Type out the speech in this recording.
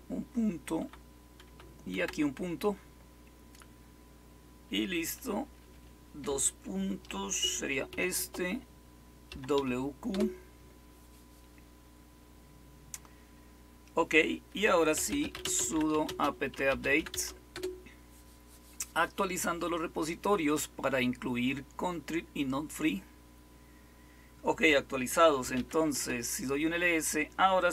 un punto y aquí un punto y listo. 2 puntos sería este, WQ. Ok, y ahora sí, sudo apt update, actualizando los repositorios para incluir contrib y not free. Ok, actualizados. Entonces si doy un ls, ahora